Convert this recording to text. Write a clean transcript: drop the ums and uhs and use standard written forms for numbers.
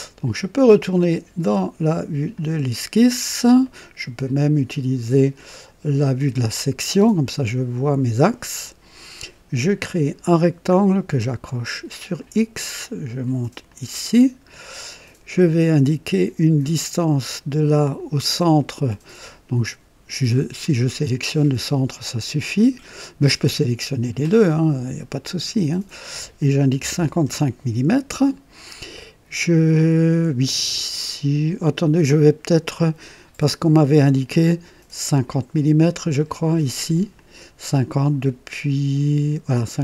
Donc je peux retourner dans la vue de l'esquisse, je peux même utiliser la vue de la section, comme ça je vois mes axes. Je crée un rectangle que j'accroche sur X, je monte ici. Je vais indiquer une distance de là au centre, donc si je sélectionne le centre, ça suffit, mais je peux sélectionner les deux, il n'y a pas de souci. Et j'indique 55 mm. Attendez, je vais peut-être, parce qu'on m'avait indiqué 50 mm, je crois, ici, 50 depuis, voilà,